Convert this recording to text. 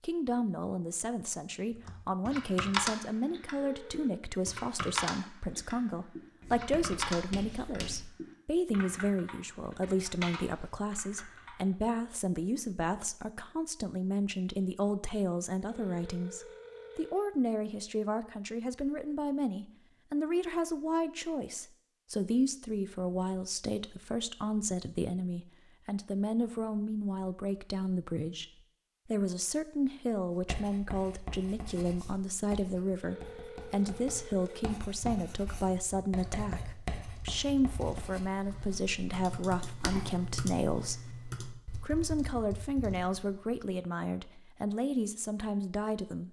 King Domnall in the 7th century on one occasion sent a many-colored tunic to his foster son, Prince Congal, like Joseph's coat of many colors. Bathing was very usual, at least among the upper classes, and baths and the use of baths are constantly mentioned in the old tales and other writings. The ordinary history of our country has been written by many, and the reader has a wide choice. So these three for a while stayed the first onset of the enemy, and the men of Rome meanwhile brake down the bridge. There was a certain hill which men called Janiculum on the side of the river, and this hill King Porsena took by a sudden attack. Shameful for a man of position to have rough, unkempt nails. Crimson-colored fingernails were greatly admired, and ladies sometimes dyed them,